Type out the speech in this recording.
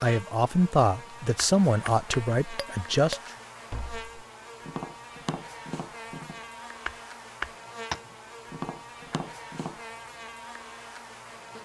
I have often thought that someone ought to write a just